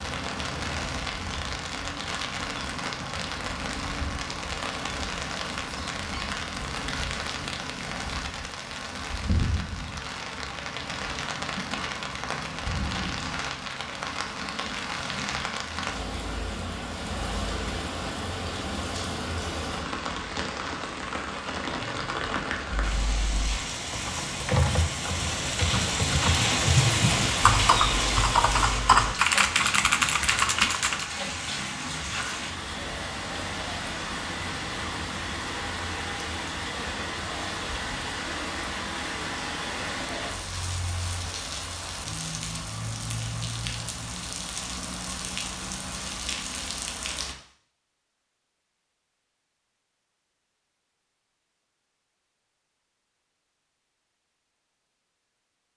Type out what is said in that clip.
(no speech)